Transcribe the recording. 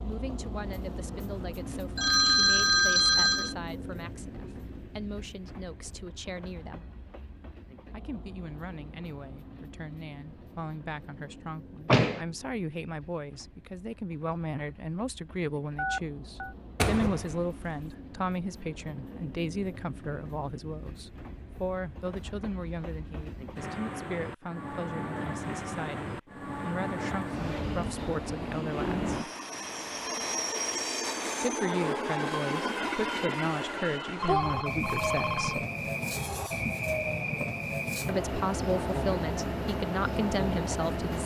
Moving to one end of the spindle-legged sofa, she made place at her side for Maxineff, and motioned Noakes to a chair near them. "I can beat you in running anyway," returned Nan, falling back on her strong point. "I'm sorry you hate my boys, because they can be well-mannered and most agreeable when they choose." Deming was his little friend, Tommy his patron, and Daisy the comforter of all his woes. For, though the children were younger than he, his timid spirit found pleasure in innocent society, and rather shrunk from the rough sports of the elder lads. "Good for you," cried the boys, quick to acknowledge courage even in one of the weaker sex. Of its possible fulfillment, he could not condemn himself to the